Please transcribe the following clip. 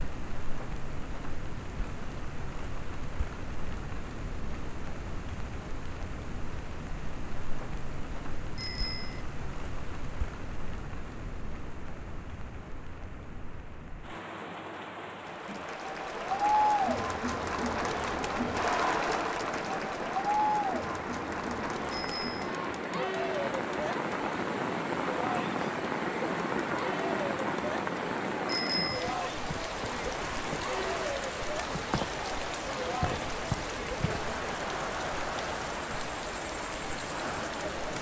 (no speech)